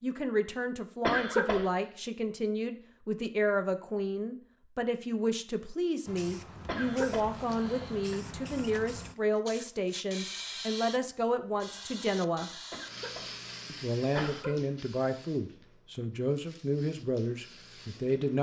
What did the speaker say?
You can return to Florence if you like, she continued, with the air of a queen. But if you wish to please me, you will walk on with me to the nearest railway station and let us go at once to Genoa. The landlord came in to buy food, so Joseph knew his brothers, but they did not